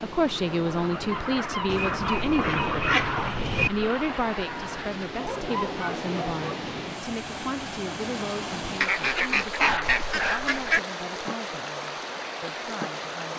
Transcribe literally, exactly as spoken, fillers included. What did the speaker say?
Of course Jiggy was only too pleased to be able to do anything for the dog, and he ordered Barbaik to spread her best tablecloths in the barn, to make a quantity of little loaves and pancakes, and besides to put all the milk over by the cows that morning, though crying to hide